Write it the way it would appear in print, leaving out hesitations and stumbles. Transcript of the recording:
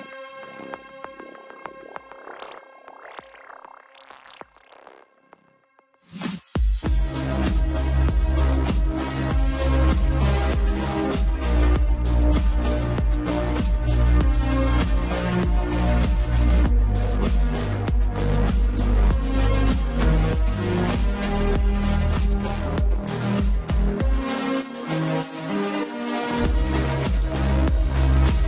(no speech)